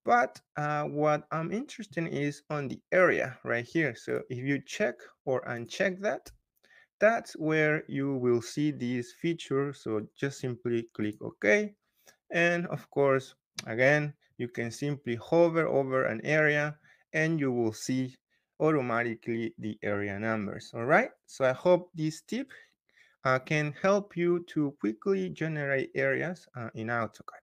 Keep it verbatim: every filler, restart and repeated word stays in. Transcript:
But uh, what I'm interested in is on the area right here. So if you check or uncheck that, that's where you will see these features. So just simply click OK. And of course, again, you can simply hover over an area and you will see automatically the area numbers. All right. So I hope this tip uh, can help you to quickly generate areas uh, in AutoCAD.